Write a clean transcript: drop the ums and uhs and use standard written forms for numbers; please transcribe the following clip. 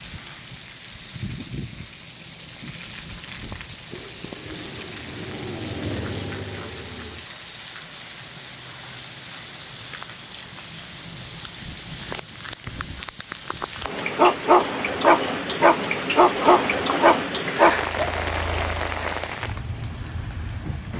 (no speech)